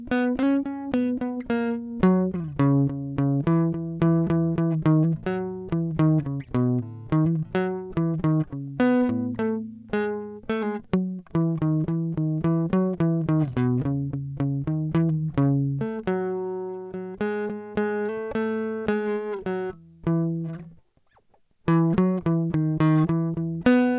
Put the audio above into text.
(no speech)